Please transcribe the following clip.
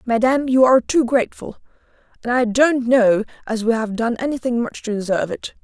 Madame, you are too grateful, and I don't know as we have done anything much to deserve it.